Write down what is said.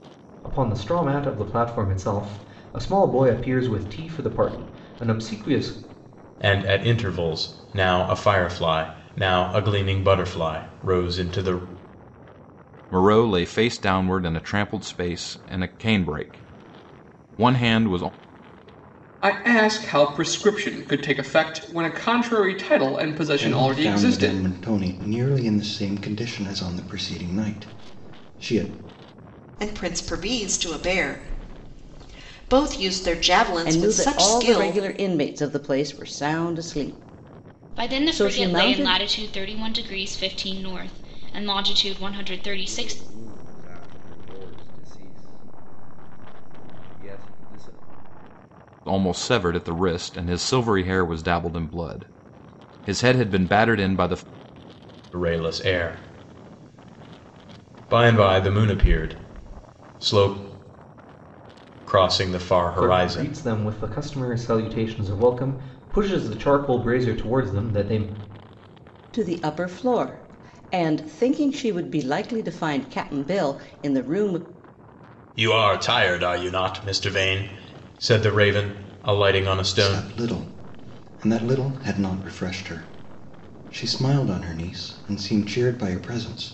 Upon the straw mat of the platform itself, a small boy appears with tea for the party, an obsequious and at intervals, now a firefly, now a gleaming butterfly, rose into the... Moreau lay face downward in a trampled space and a canebrake. One hand was on... I ask how prescription could take effect when a contrary title and possession already existed. Madame Montoni nearly in the same condition as on the preceding night. She had... And Prince Perviz to a bear. Both used their javelins with such skill. And knew that all the regular inmates of the place were sound asleep. By then the frigate lay in latitude 31 degrees 15 north, and longitude 136... almost severed at the wrist, and his silvery hair was dabbled in blood. His head had been battered in by the rayless air. By and by the moon appeared, slow crossing the far horizon. Greets them with the customary salutations of welcome, pushes the charcoal brazier towards them that they... to the upper floor, and thinking she would be likely to find Captain Bill in the room... You are tired, are you not, Mr. Vane? Said the raven, alighting on a stone. That little, and that little had not refreshed her. She smiled on her niece, and seemed cheered by her presence.